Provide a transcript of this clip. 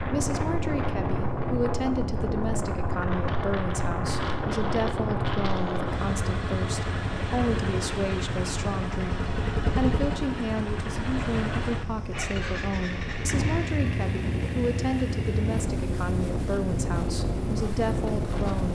Mrs. Marjorie Kebby, who attended to the domestic economy at Berwin's house, was a deaf old crone with a constant thirst, only to be assuaged by strong drink, and a filching hand which was usually in every pocket save her own. Mrs. Marjorie Kebby, who attended to the domestic economy at Berwin's house, was a deaf old crone